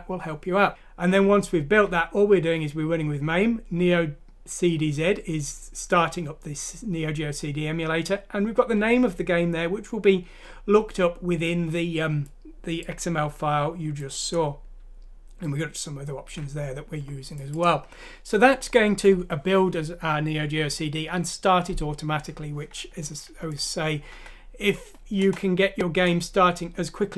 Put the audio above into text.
will help you out. And then once we've built that, all we're doing is we're running with MAME. NeoCDZ is starting up this Neo Geo CD emulator, and we've got the name of the game there, which will be looked up within the XML file you just saw. And we've got some other options there that we're using as well. So that's going to build as our Neo Geo CD and start it automatically, which, as I always say, if you can get your game starting as quickly